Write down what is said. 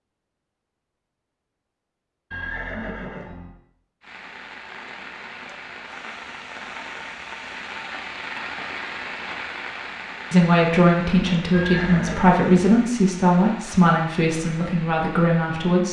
Using way of drawing attention to a gentleman's private residence, you start smiling first and looking rather grim afterwards.